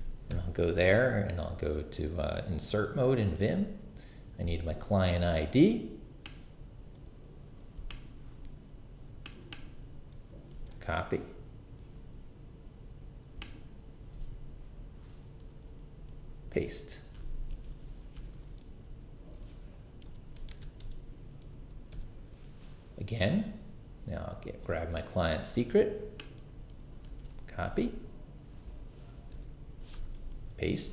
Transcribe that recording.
And I'll go there and I'll go to insert mode in Vim. I need my client ID. Copy. Paste. Again, now I'll grab my client secret, copy, paste,